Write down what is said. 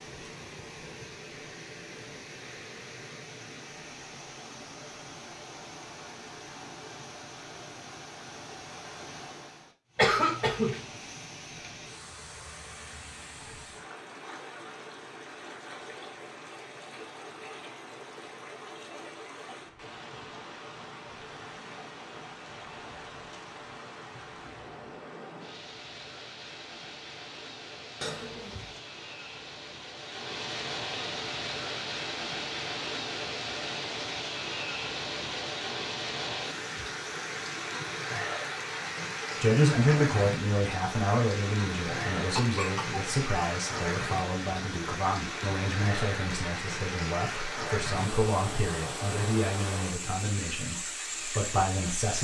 Judges entered the court nearly half an hour later than usual, and it was observed with surprise that they were followed by the Duke of Omni. No arrangement of circumstances had been left for some prolonged period under the agony of the condemnation, but by the necessity